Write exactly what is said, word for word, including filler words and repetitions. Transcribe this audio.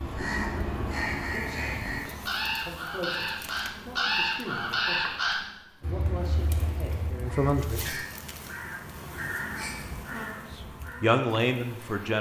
Young layman for General